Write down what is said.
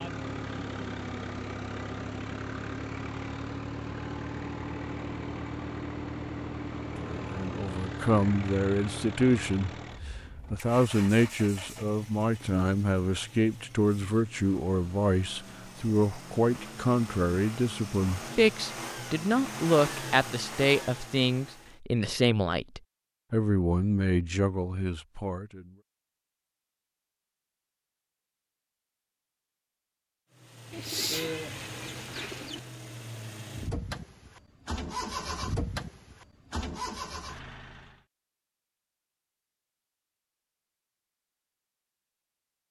Overcome their institution. 1,000 natures of my time have escaped towards virtue or vice through a quite contrary discipline. Fix did not look at the state of things in the same light. Everyone may juggle his part and